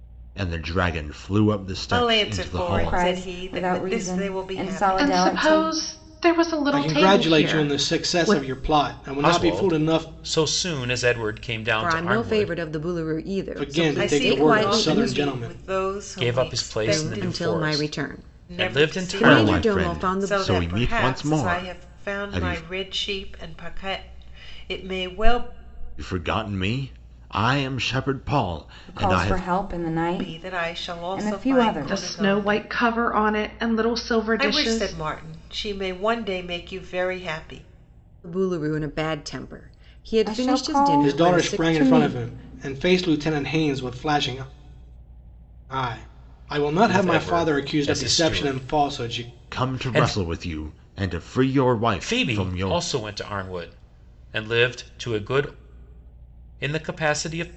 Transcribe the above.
And the dragon flew up the steps into the hall. Said he, without reason, they will be and suppose there was a little table here. I congratulate you on the success of your plot. I will not be fooled enough. So soon as Edward came down to Arnwood, I'm no favorite of the Boolaroo either. Again, so take the word of Southern gentleman. Gave up his place in the New Forest until my return. And lived in town, my friend. So we meet once more. I have found my red sheep and Paquette. It may well. You've forgotten me? I am Shepherd Paul, and I have for help in the night, that I shall also and a few others. The snow-white cover on it and little silver dishes. I wish, said Martin, she may one day make you very happy. Boolaroo in a bad temper. He had finished his dinner. His daughter sprang in front of him and faced Lieutenant Haynes with flashing eye. I will not have my father accused of deception and falsehood. Come to wrestle with you and to free your wife Phoebe from your... also went to Arnwood and lived to a good in the capacity of